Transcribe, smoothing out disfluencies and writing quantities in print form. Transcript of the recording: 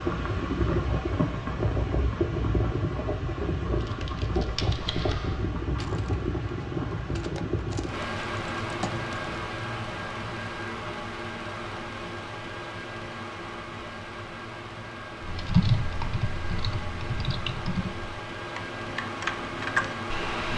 (no speech)